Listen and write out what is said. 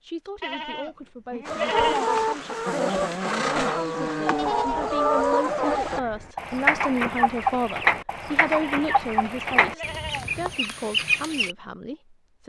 She thought it would be awkward for both of them being unloaded at first, and now standing behind her father. He had overlooked her in his haste. Gertrude calls Hamley of Hamley,